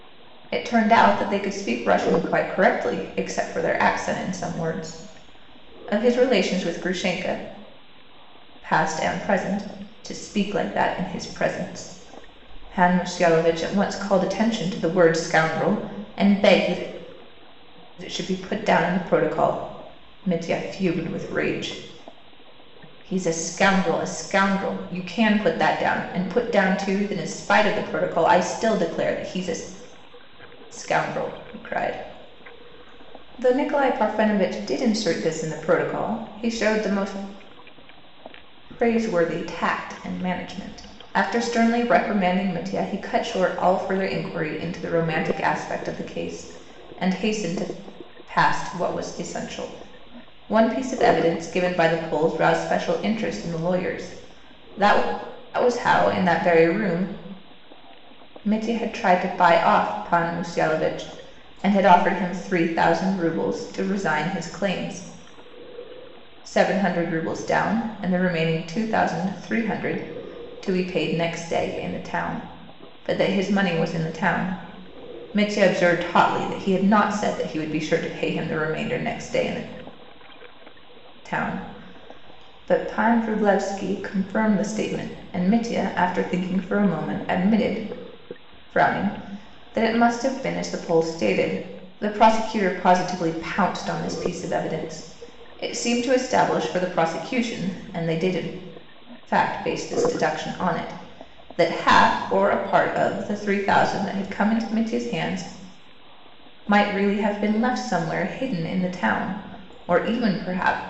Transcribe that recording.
It turned out that they could speak Russian quite correctly, except for their accent in some words. Of his relations with Grushenka, past and present, to speak like that in his presence. Pan Mosyalovich at once called attention to the word scoundrel, and begged that it should be put down in the protocol. Mitya fumed with rage. "He's a scoundrel, a scoundrel. You can put that down, and put down too that in spite of the protocol I still declare that he's a scoundrel," he cried. Though Nikolai Parfenovitch did insert this in the protocol, he showed the most praiseworthy tact and management. After sternly reprimanding Mitya, he cut short all further inquiry into the romantic aspect of the case, and hastened to pass to what was essential. One piece of evidence given by the Poles roused special interest in the lawyers. That was how, in that very room, Mitya had tried to buy off Pan Mosyalovich, and had offered him 3,000 rubles to resign his claims. 700 rubles down, and the remaining 2,300 to be paid next day in the town, but that his money was in the town. Mitya observed hotly that he had not said that he would be sure to pay him the remainder next day in the town. But Pan Wróblewski confirmed the statement, and Mitya, after thinking for a moment, admitted, frowning, that it must have been as the Poles stated. The prosecutor positively pounced on this piece of evidence. It seemed to establish for the prosecution, and they did in fact base this deduction on it, that half or a part of the 3,000 that had come into Mitya's hands might really have been left somewhere hidden in the town, or even perhaps